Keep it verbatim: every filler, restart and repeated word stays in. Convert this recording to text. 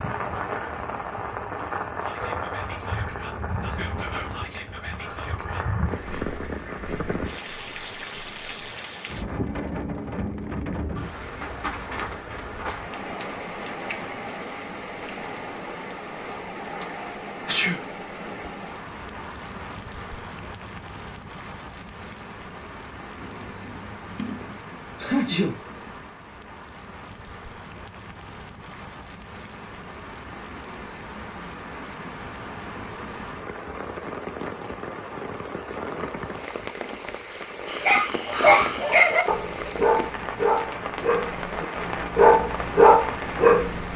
Radio.